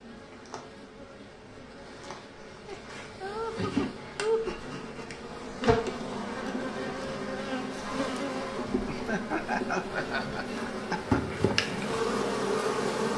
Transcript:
(no speech)